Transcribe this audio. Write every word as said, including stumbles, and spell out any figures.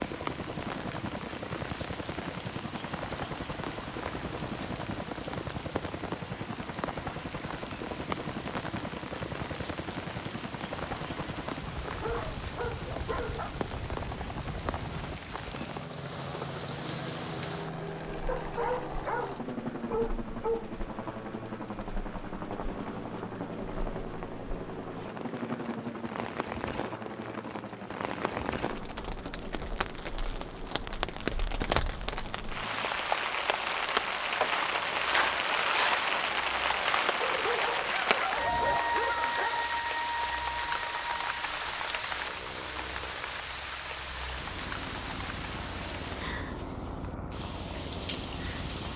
(no speech)